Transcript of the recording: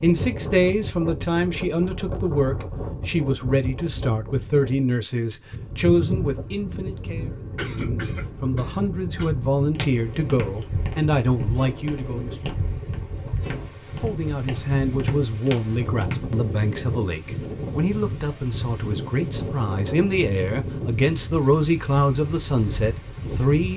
In 6 days from the time she undertook the work, she was ready to start with 30 nurses, chosen with infinite care from the hundreds who had volunteered to go. And I don't like you to go, Mr. holding out his hand, which was warmly grasped on the banks of a lake, when he looked up and saw to his great surprise, in the air, against the rosy clouds of the sunset, 3